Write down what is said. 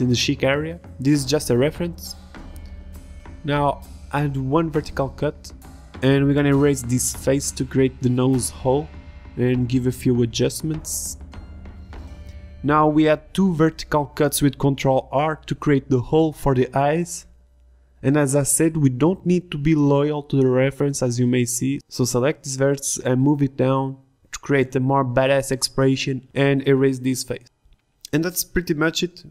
in the cheek area. This is just a reference. Now add one vertical cut, and we're gonna erase this face to create the nose hole and give a few adjustments. Now we add 2 vertical cuts with Ctrl R to create the hole for the eyes. And as I said, we don't need to be loyal to the reference, as you may see. So select this vertex and move it down to create a more badass expression and erase this face. And that's pretty much it.